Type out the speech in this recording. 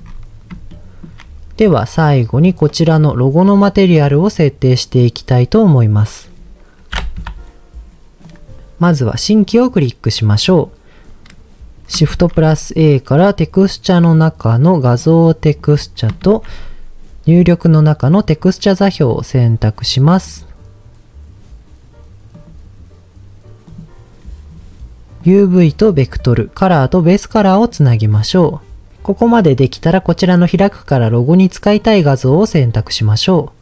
では最後にこちらのロゴのマテリアルを設定していきたいと思います。まずは新規をクリックしましょう。Shift+A からテクスチャの中の画像テクスチャと入力の中のテクスチャ座標を選択します。UV とベクトル、カラーとベースカラーをつなぎましょう。ここまでできたらこちらの開くからロゴに使いたい画像を選択しましょう。